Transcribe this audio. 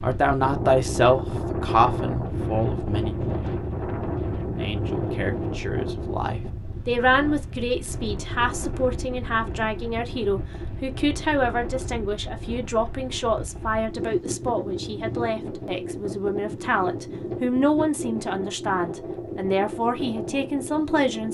Art thou not thyself a coffin full of many angel caricatures of life? They ran with great speed, half supporting and half dragging our hero, who could, however, distinguish a few dropping shots fired about the spot which he had left. X was a woman of talent, whom no one seemed to understand, and therefore he had taken some pleasure in